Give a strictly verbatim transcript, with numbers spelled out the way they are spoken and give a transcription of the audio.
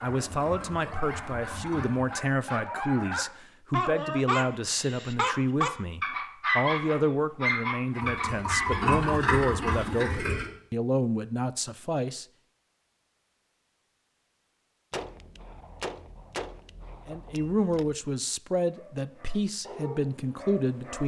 I was followed to my perch by a few of the more terrified coolies, who begged to be allowed to sit up in the tree with me. All the other workmen remained in their tents, but no more doors were left open. Alone would not suffice, and a rumor which was spread that peace had been concluded between